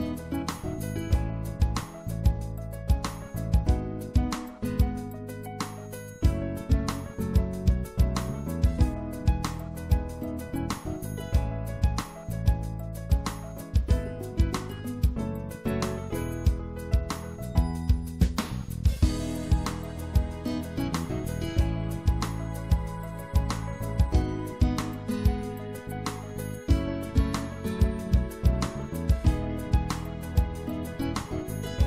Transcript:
(no speech)